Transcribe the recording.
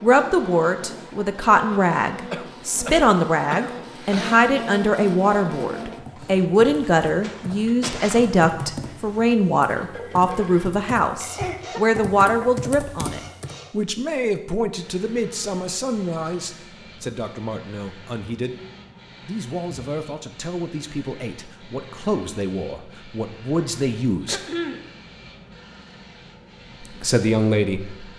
Rub the wart with a cotton rag, spit on the rag, and hide it under a water board, a wooden gutter used as a duct for rainwater off the roof of a house, where the water will drip on it. Which may have pointed to the midsummer sunrise, said Dr. Martineau, unheeded. These walls of earth ought to tell what these people ate, what clothes they wore, what woods they used, said the young lady,